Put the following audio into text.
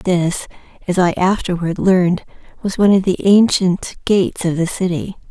This, as I afterward learned, was one of the ancient gates of the city.